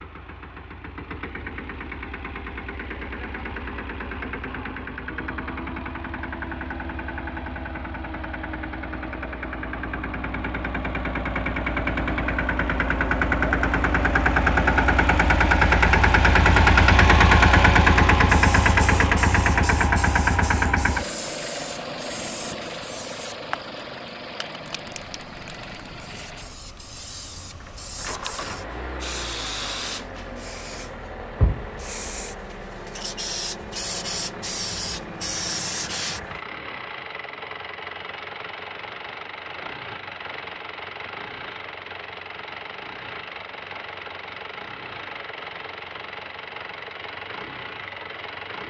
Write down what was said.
(no speech)